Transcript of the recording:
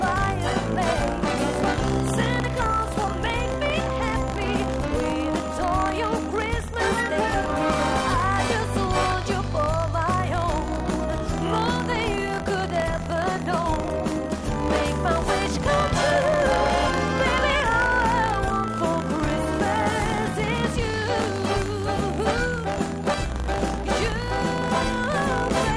(no speech)